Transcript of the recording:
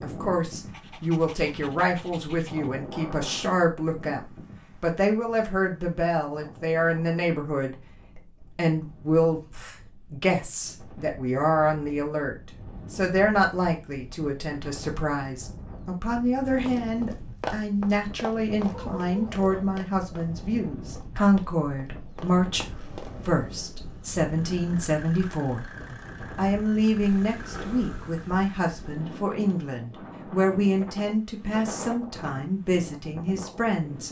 Of course you will take your rifles with you and keep a sharp lookout, but they will have heard the bell if they are in the neighborhood and will guess that we are on the alert. So they're not likely to attempt a surprise. Upon the other hand, I naturally incline toward my husband's views. Concord, March 1st, 1774. I am leaving next week with my husband for England, where we intend to pass some time visiting his friends.